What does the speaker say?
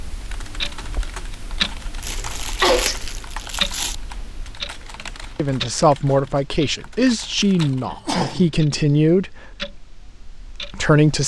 Given to self-mortification, is she not? He continued, turning to